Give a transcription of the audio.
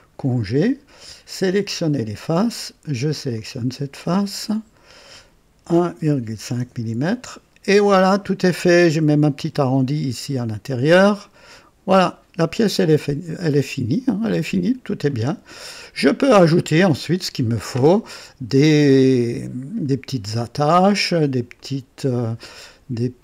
congé, sélectionner les faces, je sélectionne cette face, 1,5 mm, et voilà, tout est fait, j'ai même un petit arrondi ici à l'intérieur. Voilà, la pièce elle est finie, hein, elle est finie, tout est bien. Je peux ajouter ensuite ce qu'il me faut, des petites attaches, des petites